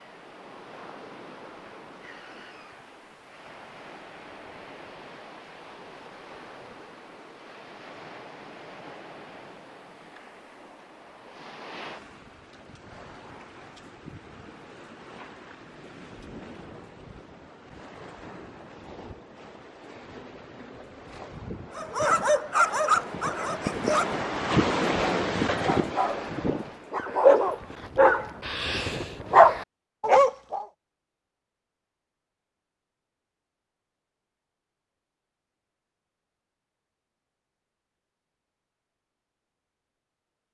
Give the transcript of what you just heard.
(no speech)